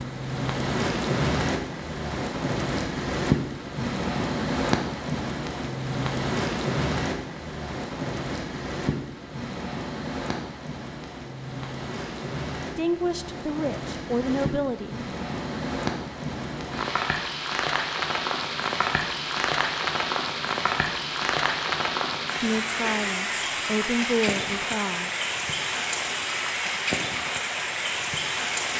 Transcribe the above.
Distinguished the rich or the nobility. Mid silence, open door reply.